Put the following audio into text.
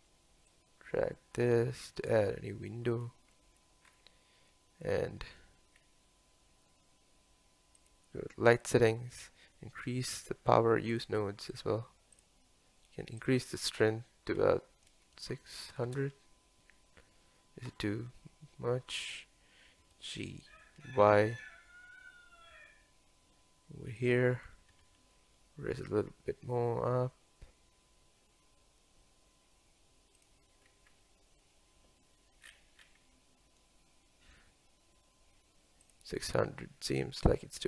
Drag this to add a new window, and go to light settings, increase the power use nodes as well. You can increase the strength to about 600. Is it too much? G, Y. Over here, raise a little bit more up. $600 seems like it's too